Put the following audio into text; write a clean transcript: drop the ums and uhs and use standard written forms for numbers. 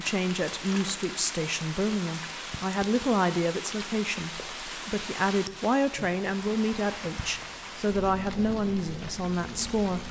change at New Street Station, Birmingham. I had little idea of its location, but he added, "Wire train and will meet at H," so that I had no uneasiness on that score.